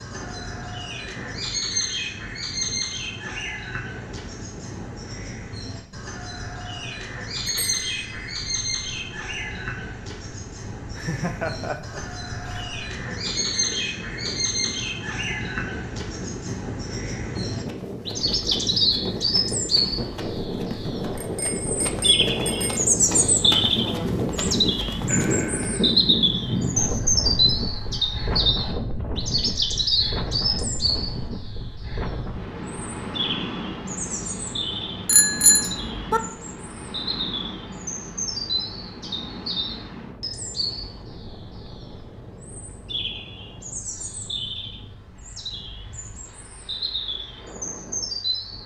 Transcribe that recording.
(no speech)